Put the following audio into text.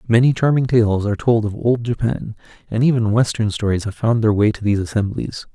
Many charming tales are told of old Japan, and even Western stories have found their way to these assemblies.